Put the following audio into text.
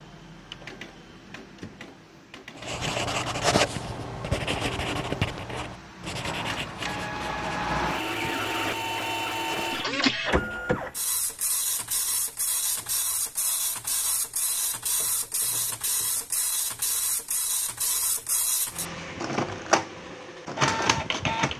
(no speech)